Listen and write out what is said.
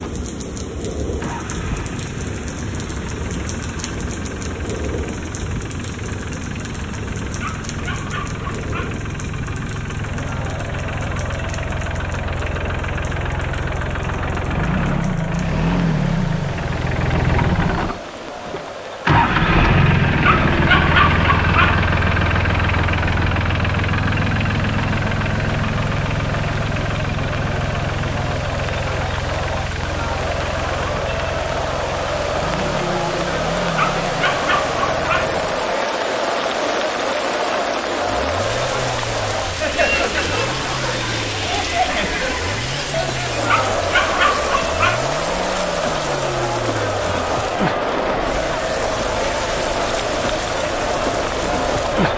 (no speech)